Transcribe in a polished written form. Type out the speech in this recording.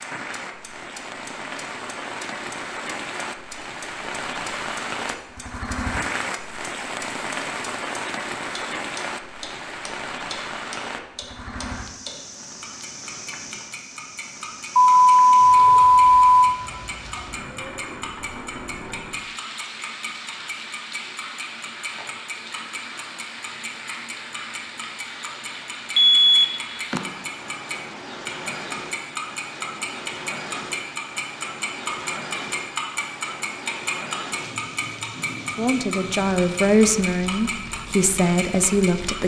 "I wanted a jar of rosemary," he said as he looked at the